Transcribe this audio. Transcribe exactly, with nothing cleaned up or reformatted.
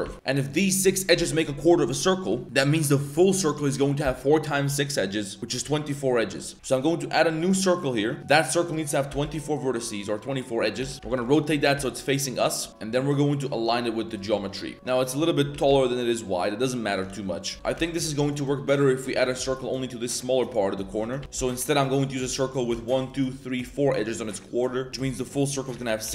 And if these six edges make a quarter of a circle, that means the full circle is going to have four times six edges, which is twenty-four edges. So I'm going to add a new circle here. That circle needs to have twenty-four vertices or twenty-four edges. We're going to rotate that so it's facing us, and then we're going to align it with the geometry. Now it's a little bit taller than it is wide. It doesn't matter too much. I think this is going to work better if we add a circle only to this smaller part of the corner. So instead I'm going to use a circle with one, two, three, four edges on its quarter, which means the full circle is going to have